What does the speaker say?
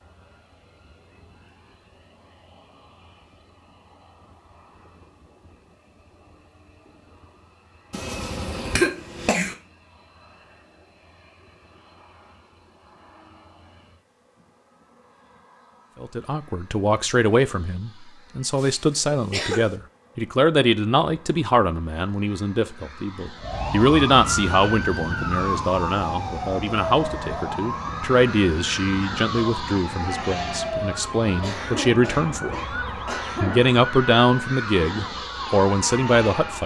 Felt it awkward to walk straight away from him, and so they stood silently together. He declared that he did not like to be hard on a man when he was in difficulty, but he really did not see how Winterbourne could marry his daughter now, without even a house to take her to. With her ideas, she gently withdrew from his grasp, and explained what she had returned for. When getting up or down from the gig, or when sitting by the hut fire,